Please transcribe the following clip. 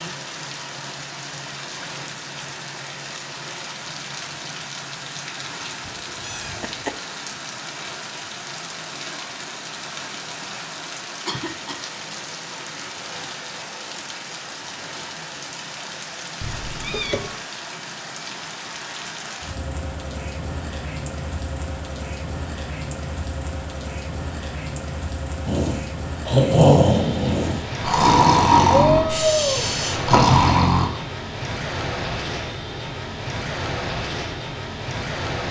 (no speech)